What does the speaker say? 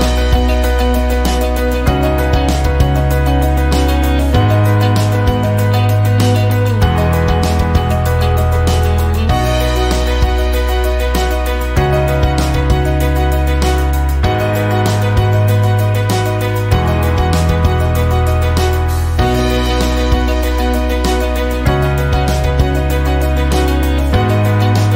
(no speech)